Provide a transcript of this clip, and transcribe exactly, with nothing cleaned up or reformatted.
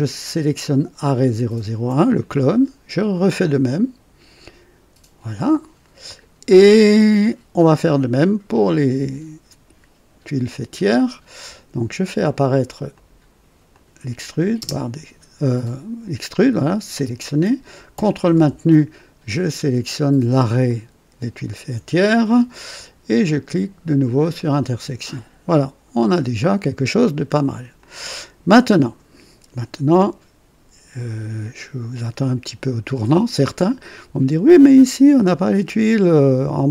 Je sélectionne arrêt zéro zéro un, le clone, je refais de même. Voilà. Et on va faire de même pour les tuiles fêtières. Donc je fais apparaître l'extrude, par des, euh, extrude, voilà, sélectionné. Contrôle maintenu, je sélectionne l'arrêt des tuiles fêtières et je clique de nouveau sur intersection. Voilà, on a déjà quelque chose de pas mal. Maintenant, maintenant euh, je vous attends un petit peu au tournant, certains vont me dire oui mais ici on n'a pas les tuiles euh, en